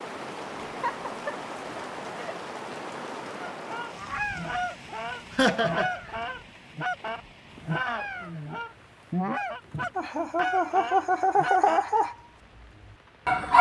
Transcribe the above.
(no speech)